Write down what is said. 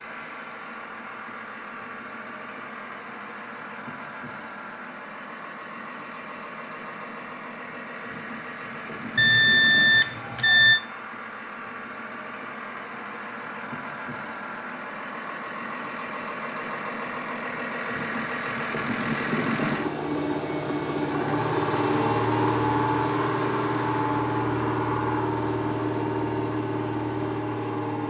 (no speech)